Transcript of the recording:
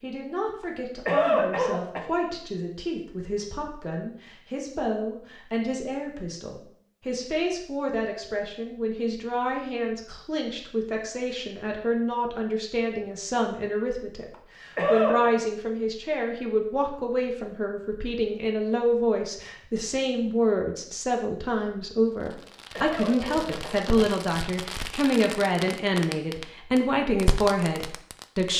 He did not forget to arm himself quite to the teeth with his popgun, his bow, and his air pistol. His face wore that expression when his dry hands clinched with vexation at her not understanding a sum in arithmetic. When rising from his chair, he would walk away from her, repeating in a low voice the same words several times over. "I couldn't help it," said the little doctor, trimming a bread and animated, and wiping his forehead. "The